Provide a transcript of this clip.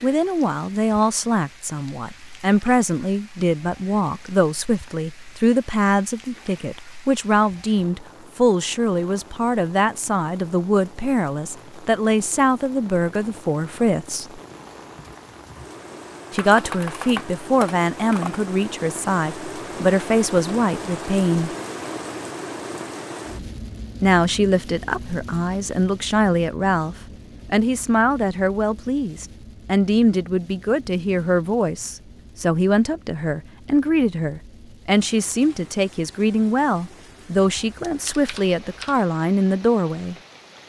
Within a while they all slacked somewhat, and presently did but walk, though swiftly, through the paths of the thicket, which Ralph deemed full surely was part of that side of the Wood Perilous that lay south of the Burg of the Four Friths. She got to her feet before Van Emmon could reach her side, but her face was white with pain. Now she lifted up her eyes and looked shyly at Ralph, and he smiled at her well pleased, and deemed it would be good to hear her voice. So he went up to her and greeted her, and she seemed to take his greeting well, though she glanced swiftly at the carline in the doorway.